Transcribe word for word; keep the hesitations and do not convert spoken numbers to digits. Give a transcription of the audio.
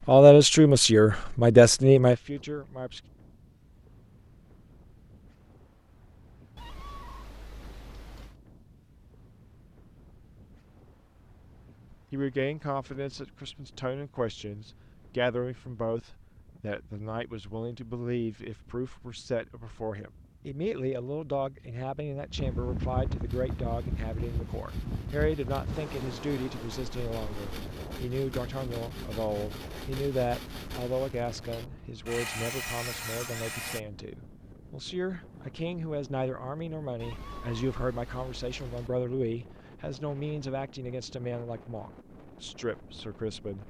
All that is true, monsieur. My destiny, my future, my... He regained confidence at Crispin's tone and questions, gathering from both that the knight was willing to believe if proof were set before him. Immediately, a little dog inhabiting that chamber replied to the great dog inhabiting the court. Harry did not think it his duty to resist any longer. He knew D'Artagnan of old. He knew that, although a Gascon, his words never promised more than they could stand to. Monsieur, a king who has neither army nor money, as you have heard my conversation with my brother Louis, has no means of acting against a man like Monk. Strip, Sir Crispin.